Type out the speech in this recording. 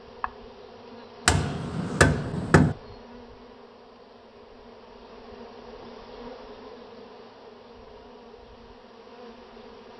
(no speech)